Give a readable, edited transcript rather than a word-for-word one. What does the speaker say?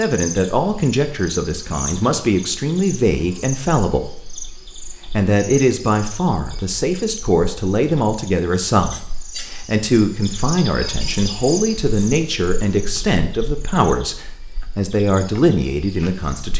evident that all conjectures of this kind must be extremely vague and fallible, and that it is by far the safest course to lay them altogether aside, and to confine our attention wholly to the nature and extent of the powers as they are delineated in the Constitution.